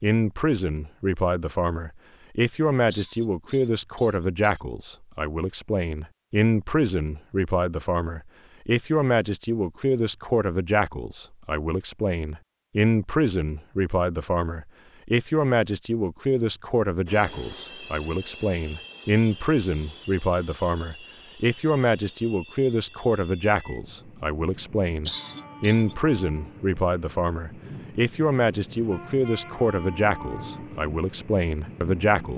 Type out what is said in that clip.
"In prison," replied the farmer. "If your majesty will clear this court of the jackals, I will explain." "In prison," replied the farmer. "If your majesty will clear this court of the jackals, I will explain." "In prison," replied the farmer. "If your majesty will clear this court of the jackals, I will explain." "In prison," replied the farmer. "If your majesty will clear this court of the jackals, I will explain." "In prison," replied the farmer. "If your majesty will clear this court of the jackals, I will explain." Of the jackals.